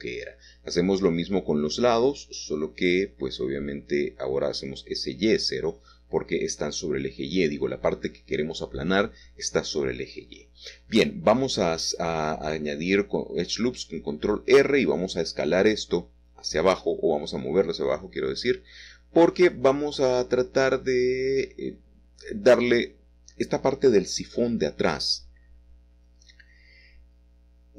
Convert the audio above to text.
que era. Hacemos lo mismo con los lados, solo que pues obviamente ahora hacemos ese Y 0 porque están sobre el eje Y. Digo, la parte que queremos aplanar está sobre el eje Y. Bien, vamos a añadir edge loops con control R y vamos a escalar esto hacia abajo, o vamos a moverlo hacia abajo, quiero decir, porque vamos a tratar de darle esta parte del sifón de atrás